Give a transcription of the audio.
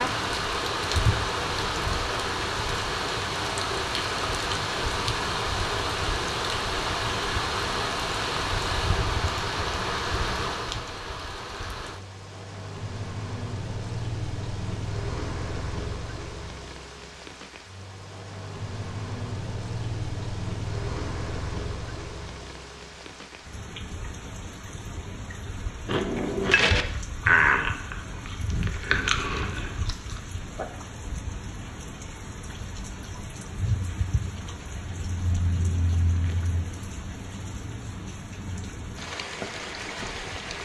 (no speech)